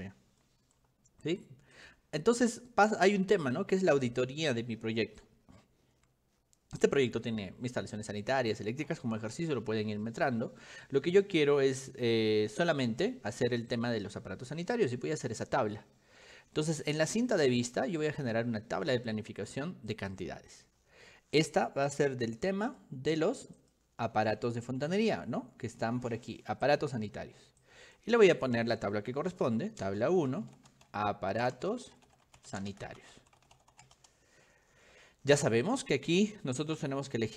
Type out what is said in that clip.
¿Sí? Entonces hay un tema, ¿no? Que es la auditoría de mi proyecto. Este proyecto tiene instalaciones sanitarias, eléctricas, como ejercicio lo pueden ir metrando. Lo que yo quiero es solamente hacer el tema de los aparatos sanitarios y voy a hacer esa tabla. Entonces, en la cinta de vista yo voy a generar una tabla de planificación de cantidades. Esta va a ser del tema de los aparatos de fontanería, ¿no? Que están por aquí, aparatos sanitarios. Y le voy a poner la tabla que corresponde, tabla 1, aparatos sanitarios. Ya sabemos que aquí nosotros tenemos que elegir